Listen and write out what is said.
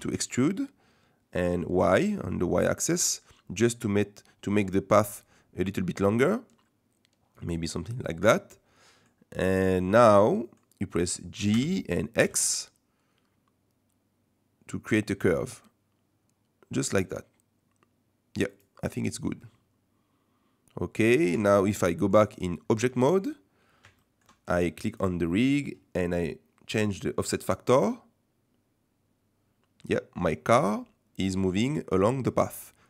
to extrude, and Y on the Y-axis, just to make the path a little bit longer, maybe something like that. And now you press G and X to create a curve, just like that. Yeah, I think it's good. Okay, now if I go back in object mode, I click on the rig and I change the offset factor. Yeah, my car is moving along the path.